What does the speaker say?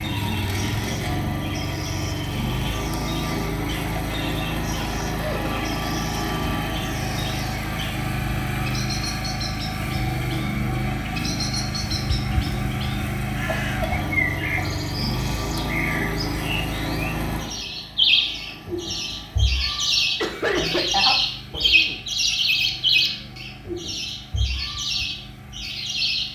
(no speech)